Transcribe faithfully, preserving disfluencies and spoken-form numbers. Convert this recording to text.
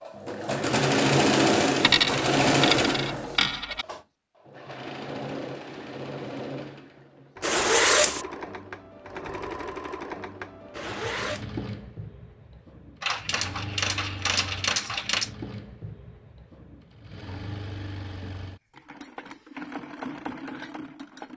(no speech)